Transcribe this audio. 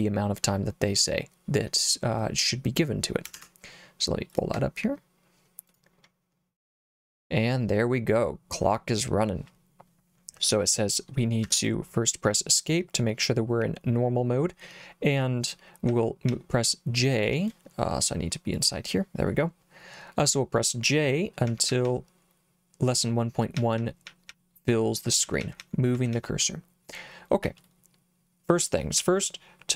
the amount of time that they say that should be given to it. So let me pull that up here. And there we go. Clock is running. So it says we need to first press escape to make sure that we're in normal mode. And we'll press J. So I need to be inside here. There we go. So we'll press J until lesson 1.1 fills the screen, moving the cursor. Okay. First things first.